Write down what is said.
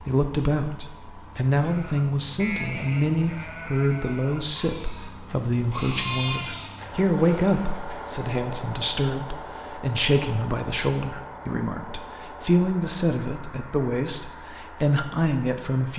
He looked about, and now the thing was sinking, and Minnie heard the low sip of the encroaching water. "Here, wake up," said Hansen, disturbed, and shaking her by the shoulder. He remarked, feeling the set of it at the waist, and eyeing it from a